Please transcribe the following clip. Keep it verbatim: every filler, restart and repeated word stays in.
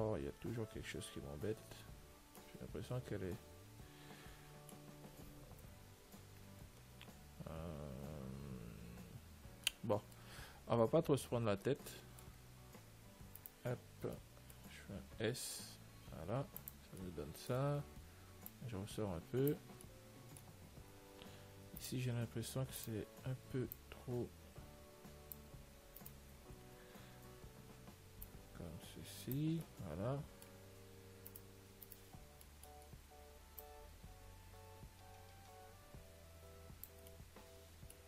Oh, il y a toujours quelque chose qui m'embête. J'ai l'impression qu'elle est... Euh... Bon, on va pas trop se prendre la tête. Hop, je fais un S. Voilà, ça me donne ça. Je ressors un peu. Ici, j'ai l'impression que c'est un peu trop comme ceci. Voilà.